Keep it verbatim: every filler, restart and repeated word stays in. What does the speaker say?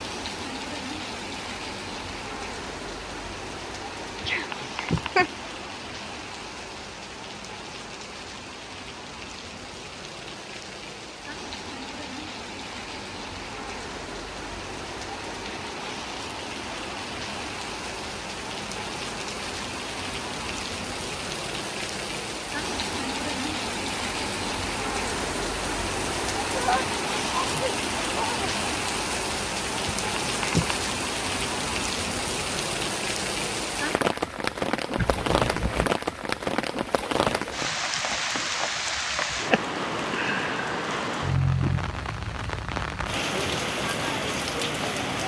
(no speech)